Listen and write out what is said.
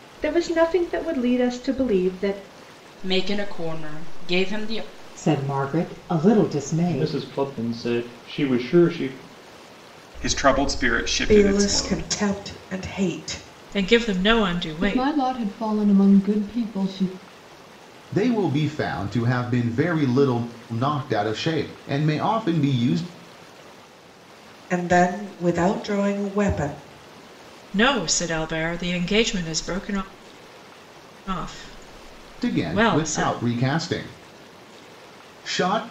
There was nothing that would lead us to believe that making a corner gave him the... said Margaret, a little dismayed. Mrs. Clubman said she was sure she... His troubled spirit shifted its load. Contempt and hate. And give them no undue weight. If my lot had fallen among good people, They will be found to have been very little knocked out of shape, and may often be used... And then, without drawing a weapon... No, said Albert, the engagement is broken off. Again, well, without recasting. Shot